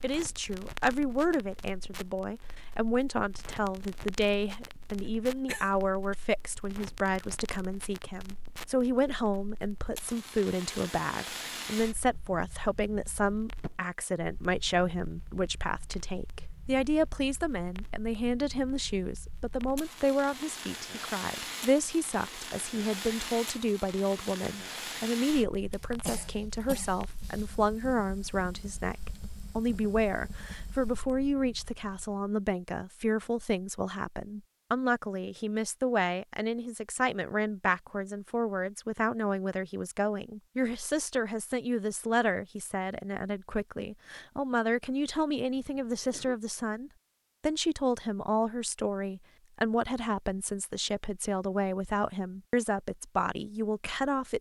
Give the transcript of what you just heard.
"It is true, every word of it," answered the boy, and went on to tell that the day and even the hour were fixed when his bride was to come and seek him. So he went home and put some food into a bag, and then set forth, hoping that some accident might show him which path to take. The idea pleased the men, and they handed him the shoes, but the moment they were on his feet, he cried. This he sucked, as he had been told to do by the old woman, and immediately the princess came to herself and flung her arms round his neck. "Only beware, for before you reach the castle on the Banka, fearful things will happen." Unluckily, he missed the way, and in his excitement ran backwards and forwards without knowing whither he was going. "Your sister has sent you this letter," he said, and added quickly, "Oh, mother, can you tell me anything of the sister of the sun?" Then she told him all her story, and what had happened since the ship had sailed away without him. "Here's up its body, you will cut off its